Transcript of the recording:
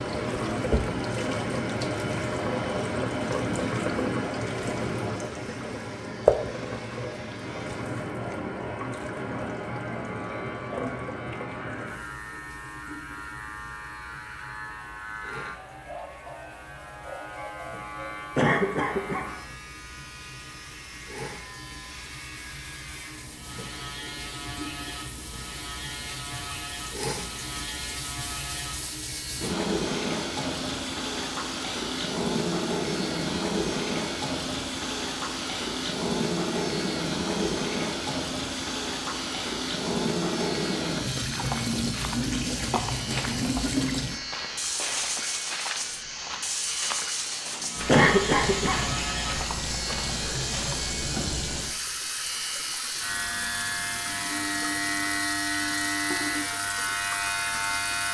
(no speech)